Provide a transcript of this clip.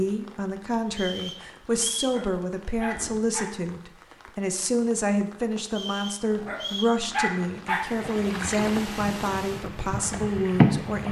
He, on the contrary, was sober with apparent solicitude, and as soon as I had finished the monster rushed to me and carefully examined my body for possible wounds or